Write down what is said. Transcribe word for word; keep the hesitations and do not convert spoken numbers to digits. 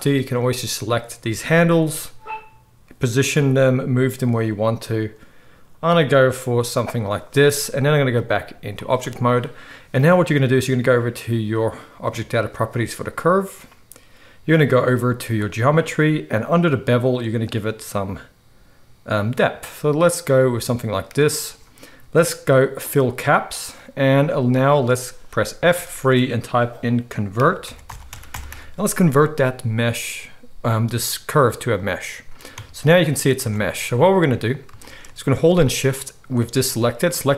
So you can always just select these handles, position them, move them where you want to. I'm gonna go for something like this, and then I'm gonna go back into object mode. And now what you're gonna do is you're gonna go over to your object data properties for the curve. You're gonna go over to your geometry, and under the bevel, you're gonna give it some um, depth. So let's go with something like this. Let's go fill caps, and now let's press F three and type in convert. And let's convert that mesh, um, this curve to a mesh. So now you can see it's a mesh. So what we're gonna do, it's going to hold in shift with this selected, select